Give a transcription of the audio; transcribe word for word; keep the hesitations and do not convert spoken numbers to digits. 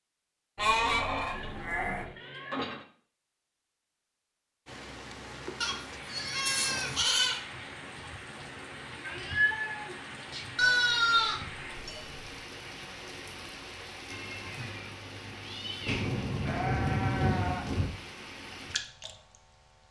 (no speech)